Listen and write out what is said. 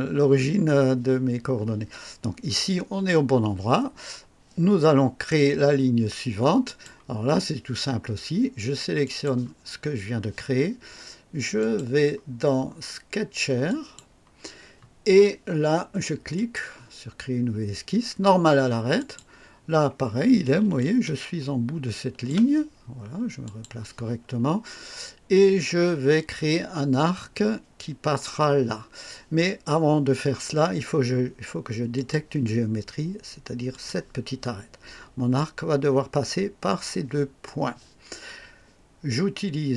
l'origine de mes coordonnées. Donc ici, on est au bon endroit. Nous allons créer la ligne suivante. Alors là, c'est tout simple aussi. Je sélectionne ce que je viens de créer. Je vais dans Sketcher. Et là, je clique sur créer une nouvelle esquisse. Normal à l'arête. Là, pareil, idem, vous voyez, je suis en bout de cette ligne. Voilà, je me replace correctement. Et je vais créer un arc qui passera là. Mais avant de faire cela, il faut que je détecte une géométrie, c'est-à-dire cette petite arête. Mon arc va devoir passer par ces deux points. J'utilise